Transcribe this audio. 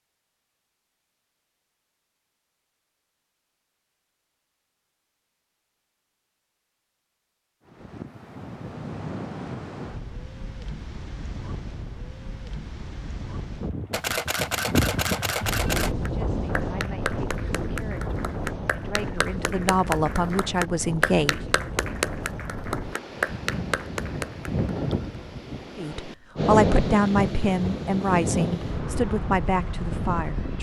The novel upon which I was engaged. While I put down my pen and rising, stood with my back to the fire.